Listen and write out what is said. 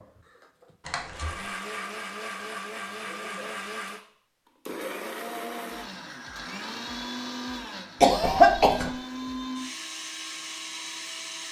(no speech)